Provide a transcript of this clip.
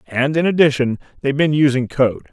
And in addition, they've been using code.